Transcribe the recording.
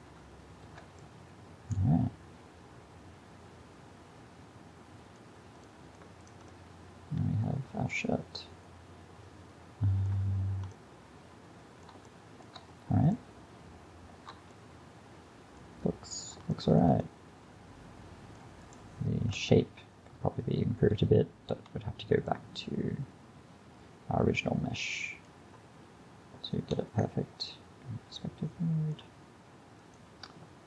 And we have our shirt. Alright. Looks alright. The shape could probably be improved a bit, but we'd have to go back to our original mesh to get it perfect in perspective mode.